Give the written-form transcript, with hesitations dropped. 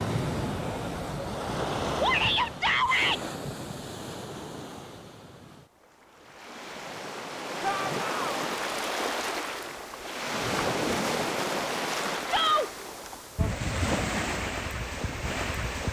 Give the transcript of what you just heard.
What are you doing?